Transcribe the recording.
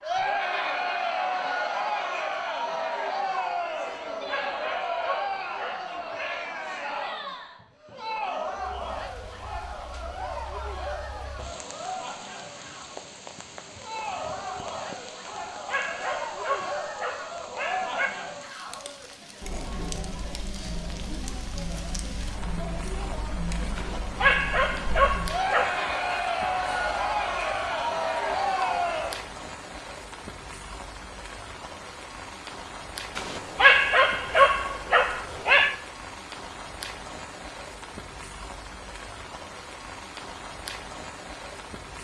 (no speech)